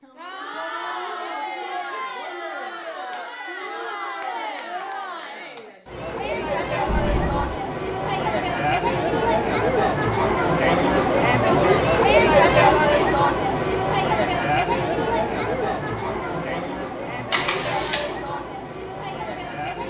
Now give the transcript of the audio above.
(no speech)